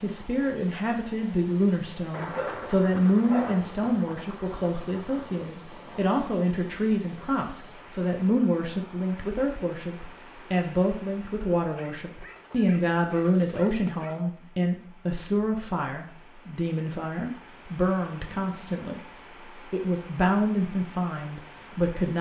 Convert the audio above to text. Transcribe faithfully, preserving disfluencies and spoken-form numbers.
His spirit inhabited the lunar stone, so that moon and stone worship were closely associated. It also entered trees and crops, so that moon worship linked with earth worship, as both linked with water worship. The Indian god Varuna's ocean home, an asura fire, demon fire, burned constantly. It was bound and confined, but could not